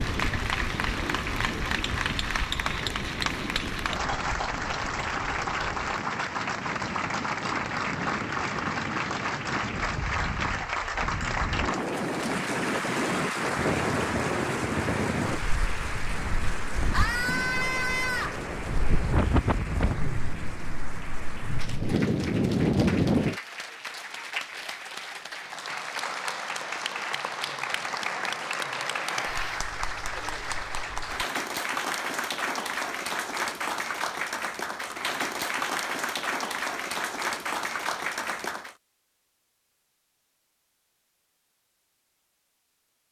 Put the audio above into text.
(no speech)